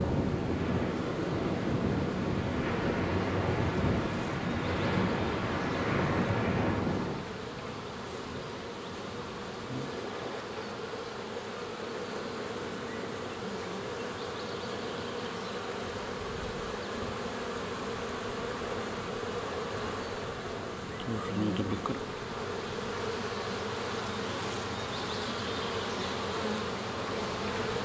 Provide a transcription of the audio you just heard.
Ini udah beker.